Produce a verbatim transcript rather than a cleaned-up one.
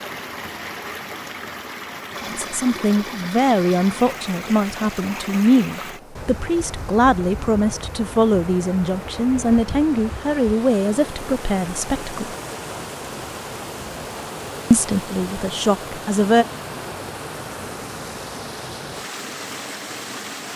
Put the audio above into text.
Something very unfortunate might happen to me. The priest gladly promised to follow these injunctions, and the Tengu hurried away as if to prepare the spectacle. Instantly, with a shock as of a